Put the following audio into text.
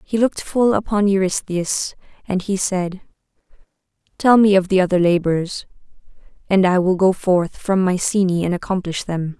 He looked full upon Eurystheus, and he said, "Tell me of the other labors, and I will go forth from Mycenae and accomplish them."